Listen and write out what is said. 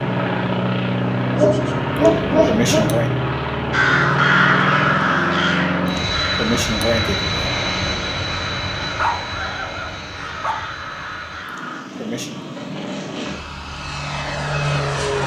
Permission granted. Permission granted. Permission.